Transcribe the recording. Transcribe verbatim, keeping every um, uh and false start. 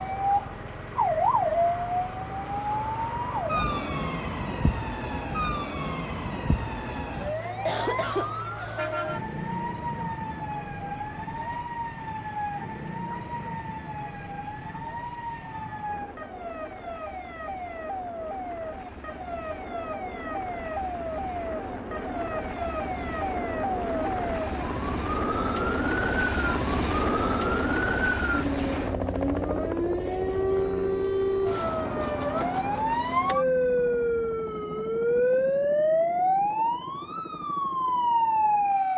(no speech)